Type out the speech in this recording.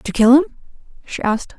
To kill him? She asked.